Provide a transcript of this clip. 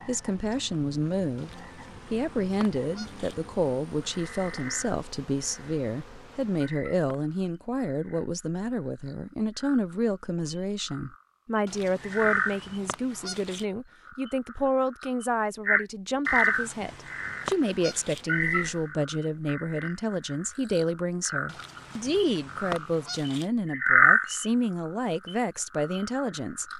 His compassion was moved. He apprehended that the cold, which he felt himself to be severe, had made her ill, and he inquired what was the matter with her, in a tone of real commiseration. My dear, at the word of making his goose as good as new, you'd think the poor old king's eyes were ready to jump out of his head. She may be expecting the usual budget of neighborhood intelligence he daily brings her. "Indeed," cried both gentlemen in a breath, seeming alike vexed by the intelligence.